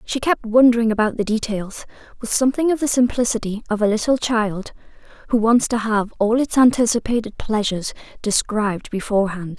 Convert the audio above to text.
She kept wondering about the details, with something of the simplicity of a little child who wants to have all its anticipated pleasures described beforehand.